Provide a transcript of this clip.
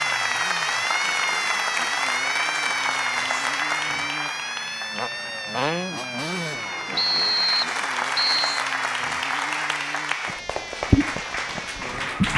(no speech)